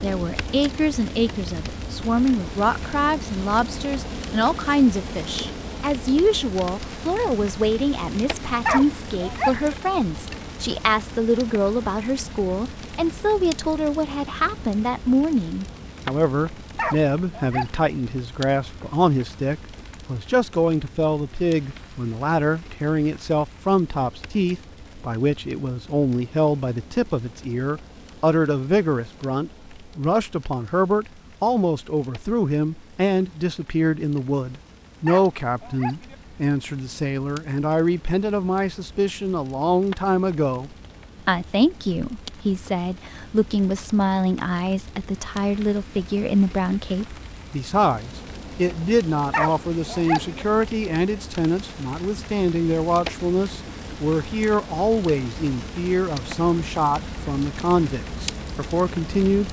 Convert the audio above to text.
There were acres and acres of it, swarming with rock crabs and lobsters and all kinds of fish. As usual, Flora was waiting at Miss Patton's gate for her friends. She asked the little girl about her school, and Sylvia told her what had happened that morning. However, Neb, having tightened his grasp on his stick, was just going to fell the pig when the latter, tearing itself from Top's teeth, by which it was only held by the tip of its ear, uttered a vigorous grunt, rushed upon Herbert, almost overthrew him, and disappeared in the wood. "No, Captain," answered the sailor, "and I repented of my suspicion a long time ago." "I thank you," he said, looking with smiling eyes at the tired little figure in the brown cape. "Besides, it did not offer the same security, and its tenants, notwithstanding their watchfulness, were here always in fear of some shot from the convicts." Therefore continued,